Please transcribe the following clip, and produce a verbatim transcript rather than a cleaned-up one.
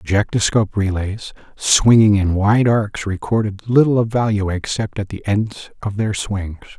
Ejectoscope relays, swinging in wide arcs, recorded little of value except at the ends of their swings.